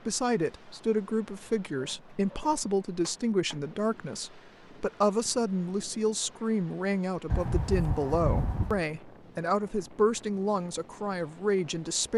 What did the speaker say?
Beside it stood a group of figures, impossible to distinguish in the darkness, but of a sudden Lucille's scream rang out above the din below. And out of his bursting lungs a cry of rage and despair.